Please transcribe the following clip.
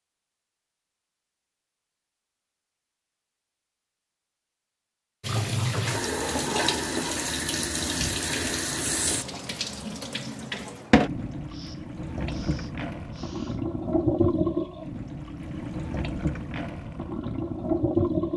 (no speech)